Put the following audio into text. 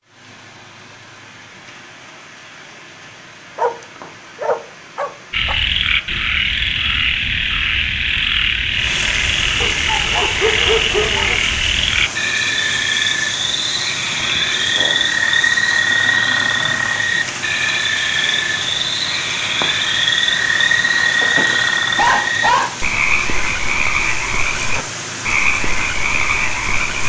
(no speech)